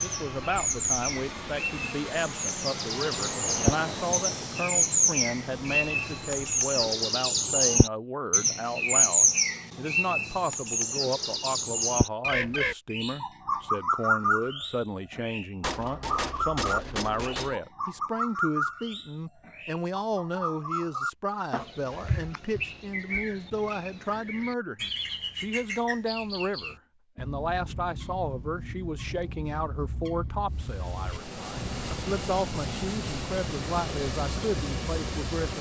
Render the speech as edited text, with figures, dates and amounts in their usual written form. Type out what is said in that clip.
This was about the time we expected to be absent up the river, and I saw that the colonel's friend had managed the case well without saying a word out loud. "It is not possible to go up the Ocklawaha in this steamer," said Cornwood, suddenly changing front, somewhat to my regret. He sprang to his feet, and we all know he is the spryest fellow, and pitched into me as though I had tried to murder him. "She has gone down the river, and the last I saw of her she was shaking out her fore topsail," I replied. I slipped off my shoes and crept as lightly as I could to the place where Griffin